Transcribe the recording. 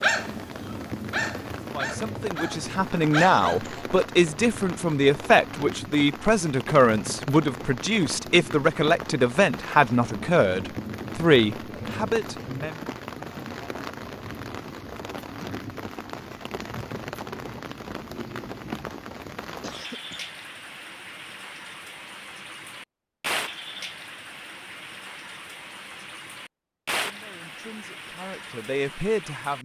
By something which is happening now, but is different from the effect which the present occurrence would have produced if the recollected event had not occurred. 3. Habit, memory. Intrinsic character, they appear to have